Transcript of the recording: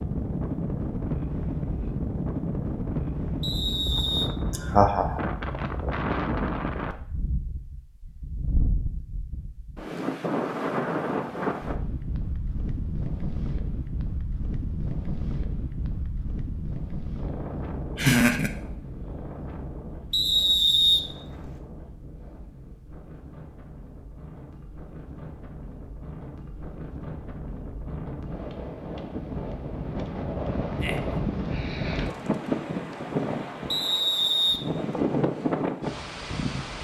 Haha.